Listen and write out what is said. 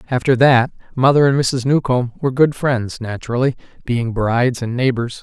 After that, Mother and Mrs. Newcomb were good friends, naturally, being brides and neighbors.